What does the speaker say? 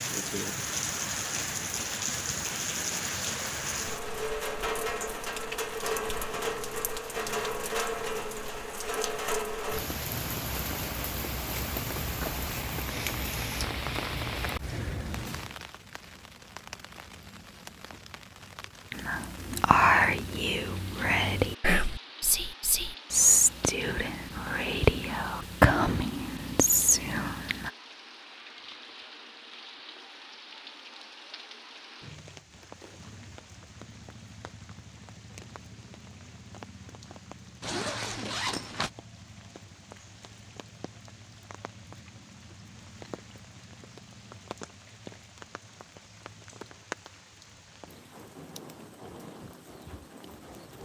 Are you ready? Student radio coming soon.